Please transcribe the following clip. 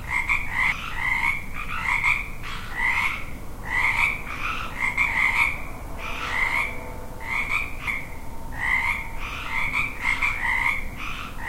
(no speech)